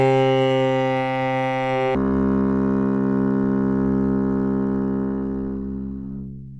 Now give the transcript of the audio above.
(no speech)